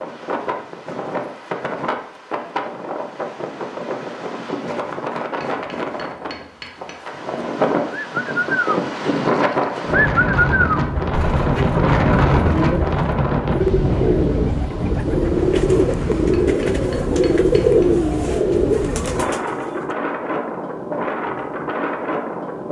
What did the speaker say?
(no speech)